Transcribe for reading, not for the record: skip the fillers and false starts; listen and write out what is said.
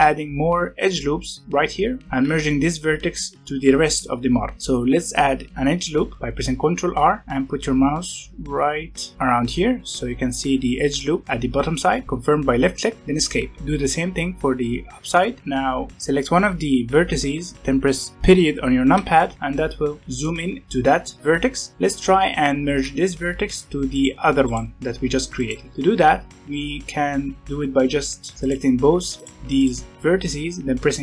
adding more edge loops right here and merging this vertex to the rest of the model. So let's add an edge loop by pressing Ctrl R and put your mouse right around here so you can see the edge loop at the bottom side. Confirm by left click, then escape. Do the same thing for the upside. Now select one of the vertices, then press period on your numpad and that will zoom in to that vertex. Let's try and merge this vertex to the other one that we just created. To do that, we can do it by just selecting both these vertices and then pressing